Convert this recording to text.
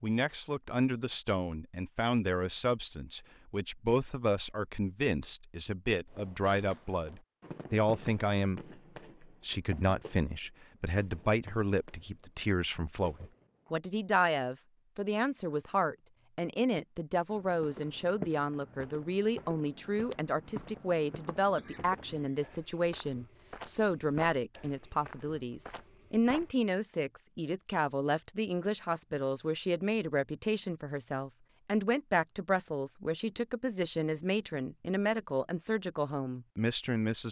We next looked under the stone and found there a substance which both of us are convinced is a bit of dried-up blood. They all think I am—" She could not finish, but had to bite her lip to keep the tears from flowing. "What did he die of?" For the answer was heart, and in it the devil rose and showed the onlooker the really only true and artistic way to develop the action in this situation, so dramatic in its possibilities. In 1906, Edith Cavell left the English hospitals where she had made a reputation for herself and went back to Brussels, where she took a position as matron in a medical and surgical home. Mr. and Mrs.